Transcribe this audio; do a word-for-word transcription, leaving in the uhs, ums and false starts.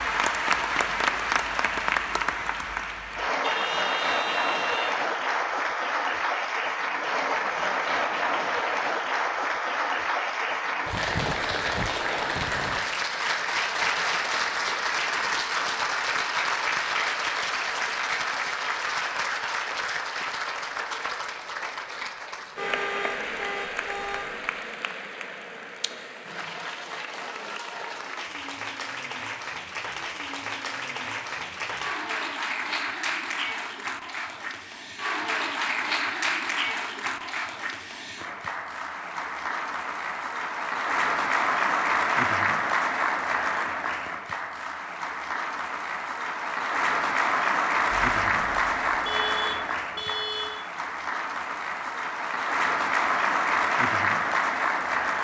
Thank you.